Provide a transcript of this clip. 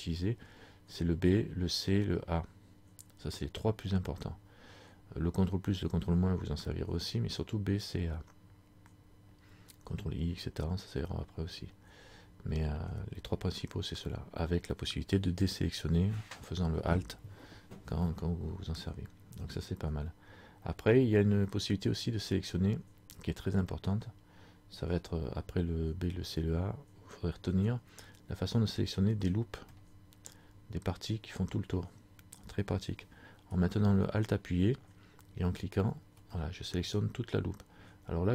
utiliser, c'est le B, le C, le A. Ça, c'est les 3 plus importants. Le contrôle plus, le contrôle moins, vous en servirez aussi, mais surtout B, C, A. Contrôle I, etc., ça servira après aussi. Mais les 3 principaux, c'est cela, avec la possibilité de désélectionner en faisant le Alt quand vous vous en servez. Donc ça, c'est pas mal. Après, il y a une possibilité aussi de sélectionner, qui est très importante. Ça va être, après le B, le C, le A, il faudrait retenir la façon de sélectionner des loops, des parties qui font tout le tour. Très pratique. En maintenant le Alt appuyé, et en cliquant, voilà, je sélectionne toute la loupe. Alors là,